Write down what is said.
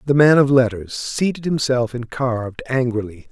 The man of letters seated himself and carved angrily,